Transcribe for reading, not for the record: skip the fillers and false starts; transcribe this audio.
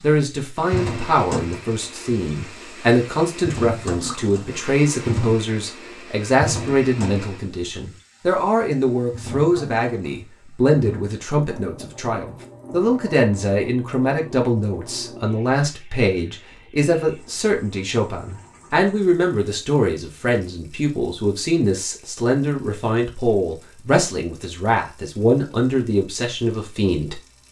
There is defiant power in the first theme, and the constant reference to it betrays the composer's exasperated mental condition. There are in the work throes of agony, blended with the trumpet notes of triumph. The little cadenza in chromatic double notes on the last page is of a certainty Chopin, and we remember the stories of friends and pupils who have seen this slender, refined Pole wrestling with his wrath as one under the obsession of a fiend.